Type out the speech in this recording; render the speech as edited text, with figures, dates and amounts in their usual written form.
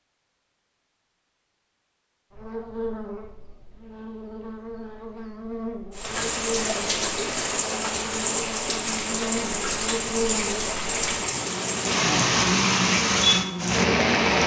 (no speech)